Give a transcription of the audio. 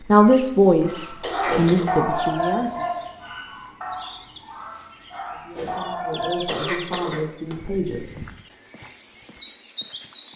Now this voice, and this is the peculiarity, the essential author who fathers these pages.